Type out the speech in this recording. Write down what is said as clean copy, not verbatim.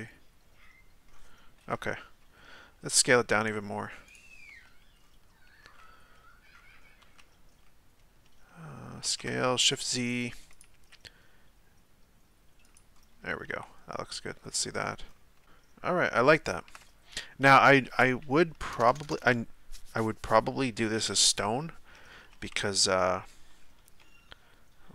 Okay. Let's scale it down even more. Scale, Shift Z. There we go. That looks good. Let's see that. Alright, I like that. Now I would probably do this as stone because